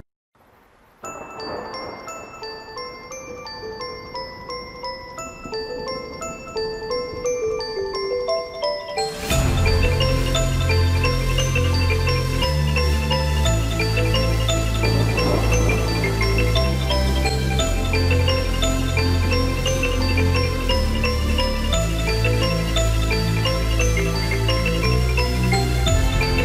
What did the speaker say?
(no speech)